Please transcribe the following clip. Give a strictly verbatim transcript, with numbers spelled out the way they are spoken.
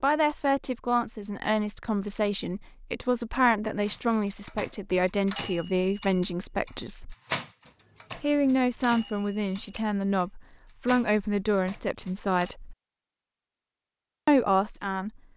By their furtive glances and earnest conversation, it was apparent that they strongly suspected the identity of the avenging spectres. Hearing no sound from within, she turned the knob, flung open the door, and stepped inside. "No?" asked Anne.